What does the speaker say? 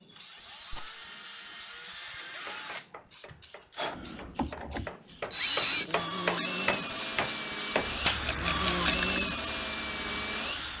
(no speech)